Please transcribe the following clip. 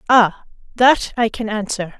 Ah, that I can answer.